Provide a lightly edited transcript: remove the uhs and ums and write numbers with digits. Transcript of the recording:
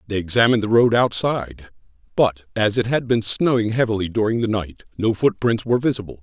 They examined the road outside, but as it had been snowing heavily during the night, no footprints were visible.